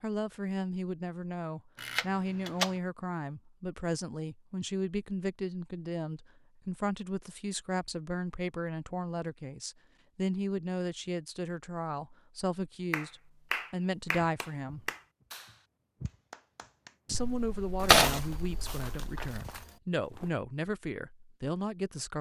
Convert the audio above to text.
Her love for him he would never know. Now he knew only her crime. But presently, when she would be convicted and condemned, confronted with the few scraps of burned paper in a torn letter case, then he would know that she had stood her trial, self-accused, and meant to die for him. Someone over the water now who weeps when I don't return. No, never fear. They'll not get the scar.